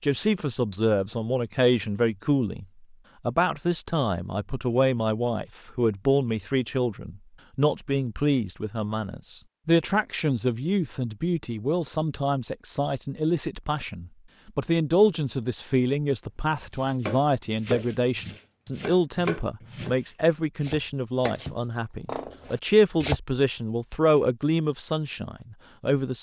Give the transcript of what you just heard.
Josephus observes on one occasion very coolly, "About this time I put away my wife, who had borne me 3 children, not being pleased with her manners." The attractions of youth and beauty will sometimes excite an illicit passion, but the indulgence of this feeling is the path to anxiety and degradation. An ill temper makes every condition of life unhappy. A cheerful disposition will throw a gleam of sunshine over the